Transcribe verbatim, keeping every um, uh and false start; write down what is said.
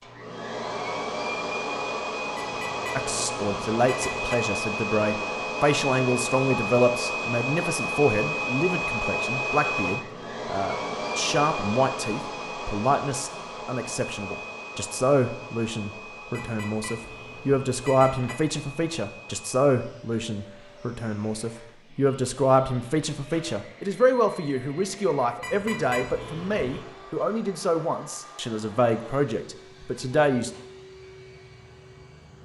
Excellent, delights at pleasure, said Debray. Facial angles strongly developed, magnificent forehead, livid complexion, black beard, uh, sharp and white teeth, politeness unexceptionable. Just so, Lucian, returned Morcerf. You have described him feature for feature. Just so, Lucian, returned Morcerf. You have described him feature for feature. It is very well for you who risk your life every day, but for me, who only did so once, it is a vague project. But today you...